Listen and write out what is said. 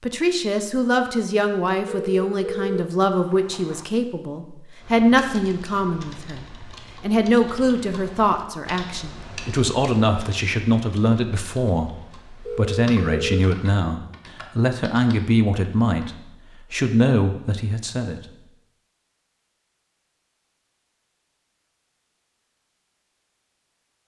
Patricius, who loved his young wife with the only kind of love of which he was capable, had nothing in common with her, and had no clue to her thoughts or actions. It was odd enough that she should not have learned it before, but at any rate she knew it now. Let her anger be what it might, should know that he had said it.